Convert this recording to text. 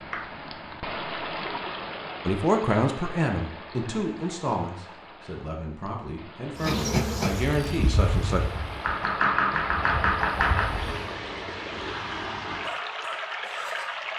"24 crowns per annum, in 2 installments," said Levin promptly and firmly. "I guarantee such and such."